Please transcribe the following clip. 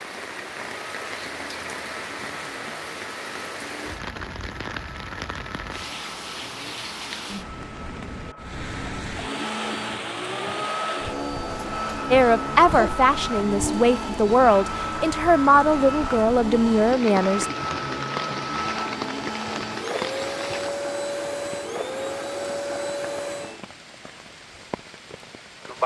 Air of ever fashioning this waif of the world into her model little girl of demure manners.